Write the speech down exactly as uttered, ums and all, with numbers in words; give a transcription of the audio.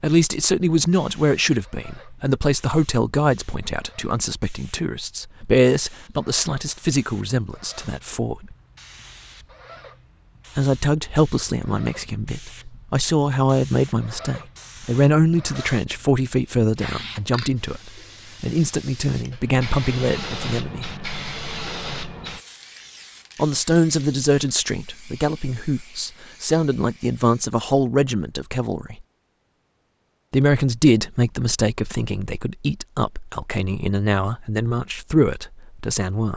At least it certainly was not where it should have been, and the place the hotel guides point out to unsuspecting tourists bears not the slightest physical resemblance to that fort. As I tugged helplessly at my Mexican bit, I saw how I had made my mistake. I ran only to the trench forty feet further down and jumped into it, and instantly turning, began pumping lead at the enemy. On the stones of the deserted street, the galloping hoofs sounded like the advance of a whole regiment of cavalry. The Americans did make the mistake of thinking they could eat up El Caney in an hour and then march through it to San Juan.